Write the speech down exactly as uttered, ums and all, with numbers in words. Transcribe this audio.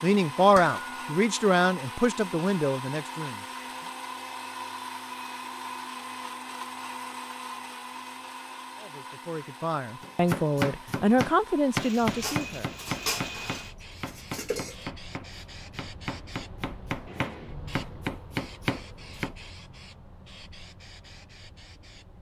Leaning far out, he reached around and pushed up the window of the next room. Before he could fire. Sprang forward, and her confidence did not deceive her.